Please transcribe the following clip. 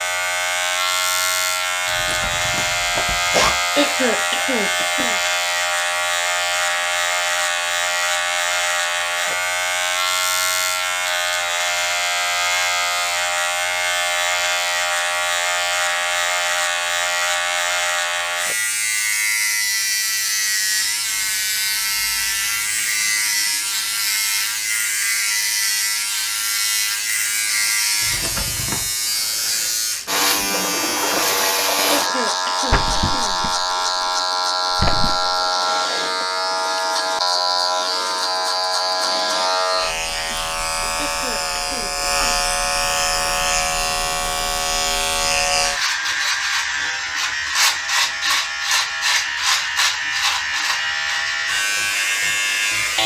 (no speech)